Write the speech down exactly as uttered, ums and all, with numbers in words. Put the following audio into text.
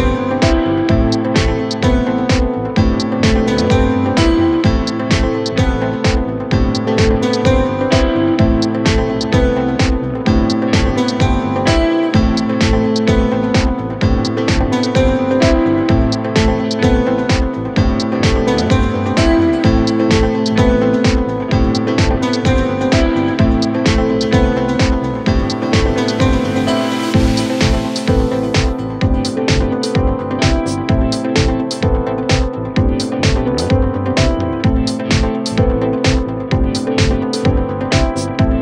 (no speech)